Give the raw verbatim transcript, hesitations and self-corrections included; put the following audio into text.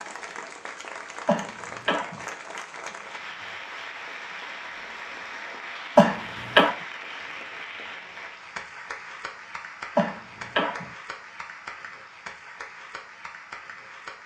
(no speech)